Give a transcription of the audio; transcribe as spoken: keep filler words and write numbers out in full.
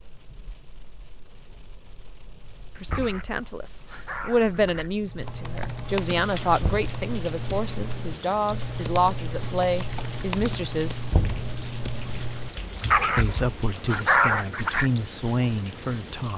Pursuing Tantalus would have been an amusement to her. Josiana thought great things of his horses, his dogs, his losses at play, his mistresses. Gaze upward to the sky between the swaying fir tops.